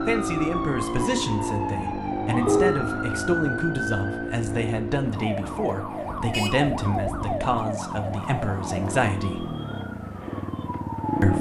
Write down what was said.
Fancy the Emperor's position, said they, and instead of extolling Kutuzov as they had done the day before, they condemned him as the cause of the Emperor's anxiety.